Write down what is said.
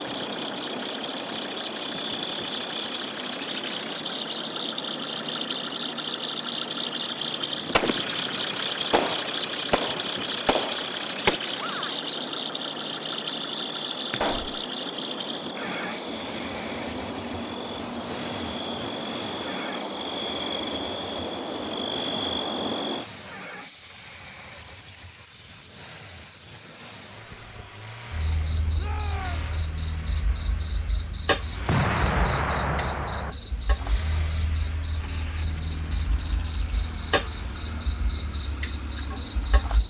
(no speech)